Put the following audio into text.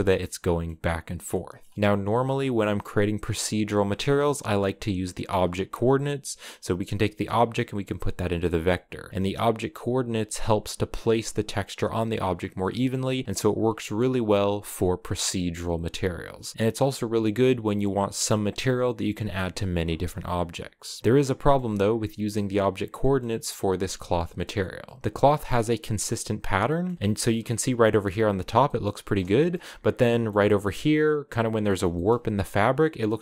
that it's going back and forth. Now, normally when I'm creating procedural materials, I like to use the object coordinates. So we can take the object and we can put that into the vector. And the object coordinates helps to place the texture on the object more evenly. And so it works really well for procedural materials. And it's also really good when you want some material that you can add to many different objects. There is a problem though with using the object coordinates for this cloth material. The cloth has a consistent pattern. And so you can see right over here on the top, it looks pretty good. But then right over here, kind of when there's a warp in the fabric, it looks